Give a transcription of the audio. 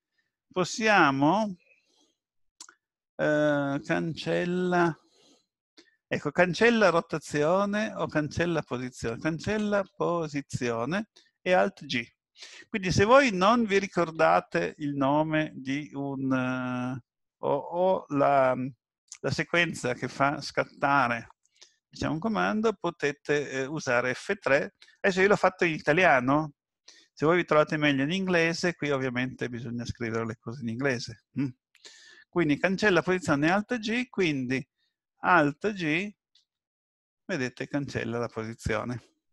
possiamo cancella, ecco, cancella rotazione o cancella posizione e Alt G. Quindi se voi non vi ricordate il nome di un o la sequenza che fa scattare, diciamo, un comando, potete usare F3. Adesso io l'ho fatto in italiano. Se voi vi trovate meglio in inglese, qui ovviamente bisogna scrivere le cose in inglese. Quindi cancella posizione Alt G, quindi Alt G, vedete, cancella la posizione.